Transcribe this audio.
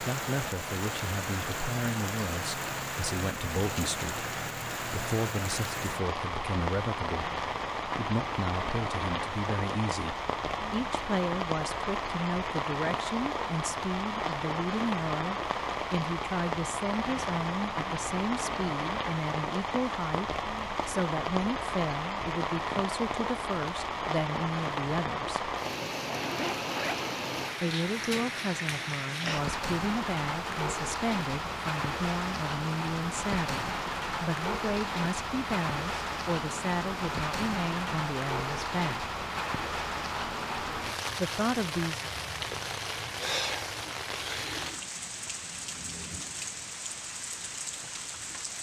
that letter for which he had been preparing the words as he went to Bolton Street, before the necessity for it had become irrevocable, did not now appear to him to be very easy. Each player was quick to note the direction and speed of the leading arrow, and he tried to send his own at the same speed and at an equal height, so that when it fell, it would be closer to the first than any of the others. A little girl cousin of mine was given a bag and suspended from the horn of an Indian saddle, but her weight must be balanced, or the saddle would not remain on the animal's back. The thought of these